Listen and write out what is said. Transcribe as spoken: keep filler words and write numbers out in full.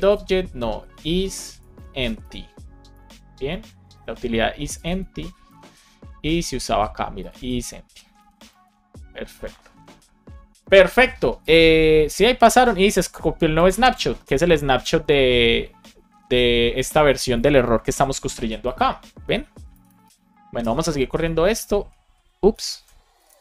object no is empty. Bien, la utilidad is empty y se usaba acá, mira, is empty. Perfecto. Perfecto. Eh, sí, ahí pasaron y se copió el nuevo snapshot, que es el snapshot de, de esta versión del error que estamos construyendo acá. ¿Ven? Bueno, vamos a seguir corriendo esto. Ups.